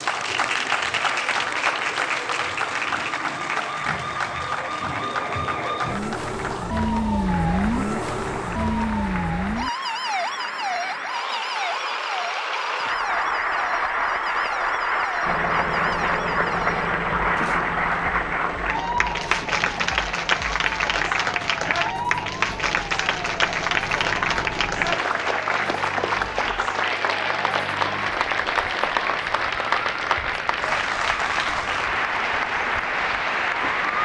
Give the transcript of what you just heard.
(no speech)